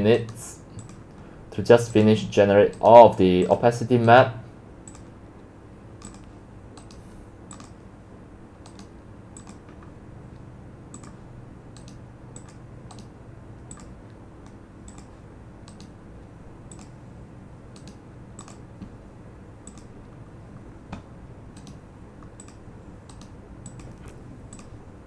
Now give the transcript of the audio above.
minutes to just finish generate all of the opacity map.